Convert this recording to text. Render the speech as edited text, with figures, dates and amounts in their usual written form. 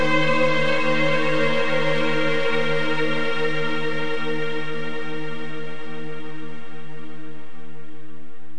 (no speech)